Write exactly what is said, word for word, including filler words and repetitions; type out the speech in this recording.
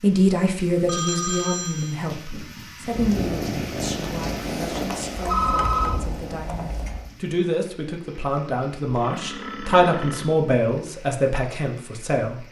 Indeed, I fear that it is beyond human help. Secondly, she acquired possessions from the fields of the diamond. To do this, we took the plant down to the marsh, tied up in small bales, as they pack hemp for sale.